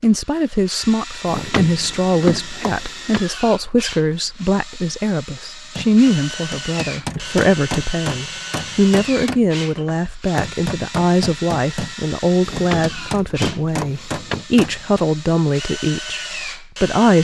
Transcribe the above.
In spite of his smock frock and his straw-wisp hat, and his false whiskers black as Erebus, she knew him for her brother, forever to pay, who never again would laugh back into the eyes of life in the old glad, confident way. Each huddled dumbly to each, but eyes